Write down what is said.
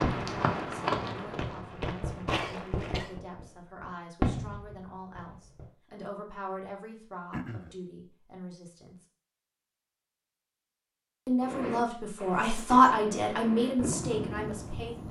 The depths of her eyes were stronger than all else, and overpowered every throb of duty and resistance. I never loved before. I thought I did. I made a mistake, and I must pay